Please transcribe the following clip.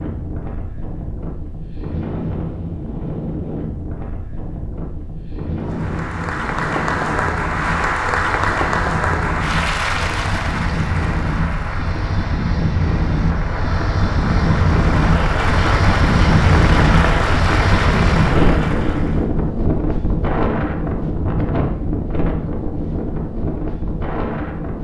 (no speech)